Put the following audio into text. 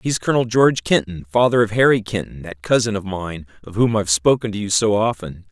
He's Colonel George Kenton, father of Harry Kenton, that cousin of mine, of whom I've spoken to you so often.